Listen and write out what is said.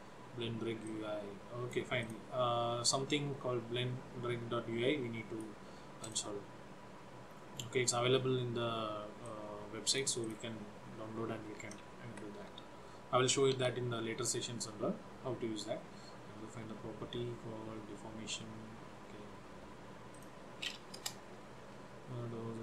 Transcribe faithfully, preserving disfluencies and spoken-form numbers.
blend break U I. Okay, fine. Uh, something called blend break.ui we need to install. Okay, it's available in the uh, website, so we can download and we can do that. I will show you that in the later sessions on the how to use that. I will find the property called deformation. Okay. Uh,